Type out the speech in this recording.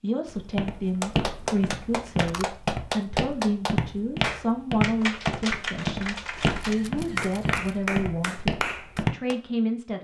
He also thanked him for his good service and told him to choose some one of his possessions so he would get whatever he wanted. Trade came instead